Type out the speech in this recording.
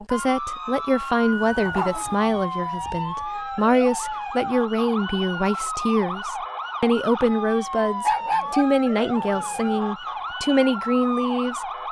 Cosette, let your fine weather be the smile of your husband. Marius, let your rain be your wife's tears. Many open rosebuds, too many nightingales singing, too many green leaves,